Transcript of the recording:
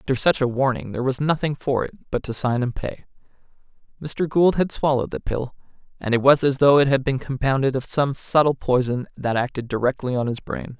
After such a warning, there was nothing for it but to sign and pay. Mr. Gould had swallowed the pill, and it was as though it had been compounded of some subtle poison that acted directly on his brain.